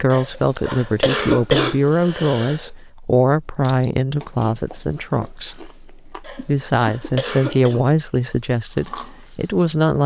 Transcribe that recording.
girls felt at liberty to open bureau drawers or pry into closets and trunks. Besides, as Cynthia wisely suggested, it was not